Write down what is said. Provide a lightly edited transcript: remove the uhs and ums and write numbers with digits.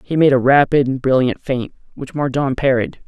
He made a rapid, brilliant feint, which Mordaunt parried,